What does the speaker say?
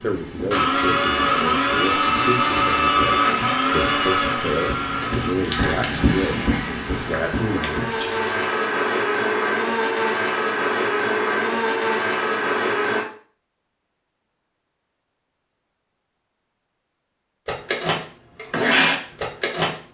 There was no mistaking the characteristic features of his race. His crisp hair, revealing black skin, was Latin and rich.